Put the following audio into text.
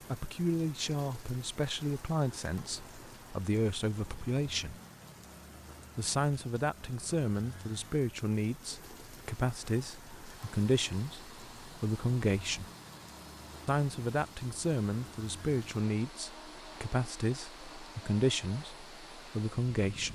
a peculiarly sharp and specially applied sense of the Earth's overpopulation. The science of adapting sermon to the spiritual needs, capacities, and conditions of the congregation. Science of adapting sermon to the spiritual needs, capacities, and conditions of the congregation.